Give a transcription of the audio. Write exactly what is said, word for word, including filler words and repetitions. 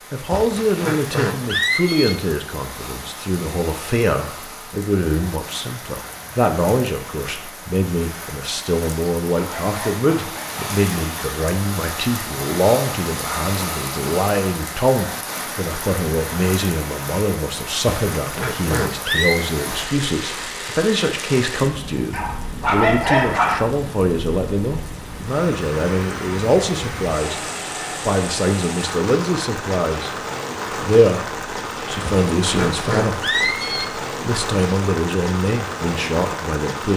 If Halsey had only taken me fully into his confidence through the whole affair, it would have been much simpler. That knowledge, of course, made me in a still more light-hearted mood. It made me grind my teeth and long to get my hands on his lying tongue, when I thought of what Maisie and my mother must have suffered after hearing his tales and excuses. If any such case comes to you, will it be too much trouble for you to let me know? The manager, evidently, was also surprised by the signs of Mister Lindsay's surprise. There, she found Lucian's father, this time under his own name, in shot by the